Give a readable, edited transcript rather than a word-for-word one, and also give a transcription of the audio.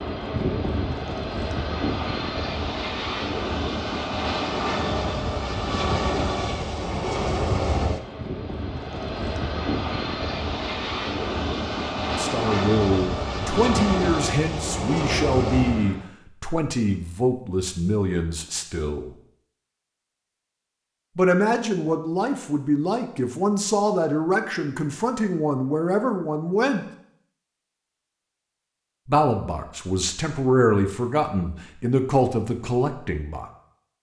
Starwool, 20 years hence we shall be 20 voteless millions still. But imagine what life would be like if one saw that erection confronting one wherever one went. Ballot box was temporarily forgotten in the cult of the collecting bot.